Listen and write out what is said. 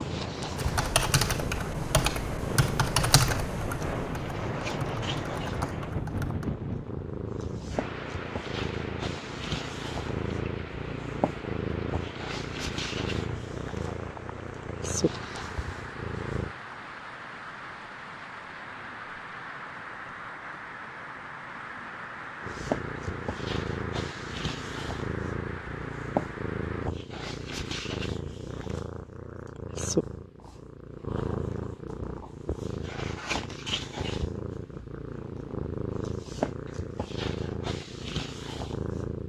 (no speech)